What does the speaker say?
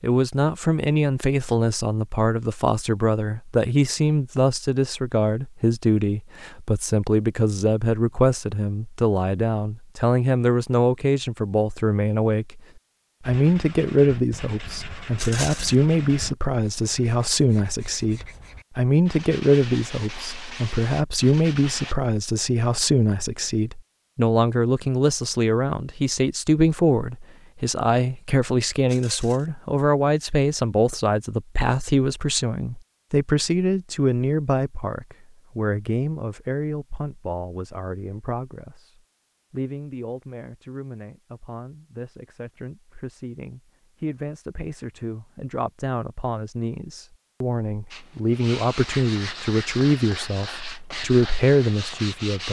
It was not from any unfaithfulness on the part of the foster brother that he seemed thus to disregard his duty, but simply because Zeb had requested him to lie down, telling him there was no occasion for both to remain awake. I mean to get rid of these hopes, and perhaps you may be surprised to see how soon I succeed. I mean to get rid of these hopes, and perhaps you may be surprised to see how soon I succeed. No longer looking listlessly around, he sat stooping forward, his eye carefully scanning the sward over a wide space on both sides of the path he was pursuing. They proceeded to a nearby park, where a game of aerial punt ball was already in progress. Leaving the old mare to ruminate upon this eccentric proceeding, he advanced a pace or two and dropped down upon his knees. Warning, leaving you opportunity to retrieve yourself, to repair the mischief you have done.